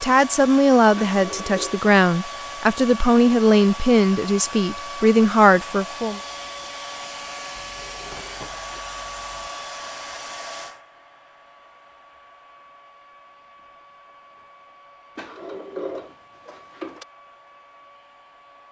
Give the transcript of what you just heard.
Tad suddenly allowed the head to touch the ground, after the pony had lain pinned at his feet, breathing hard for a full minute.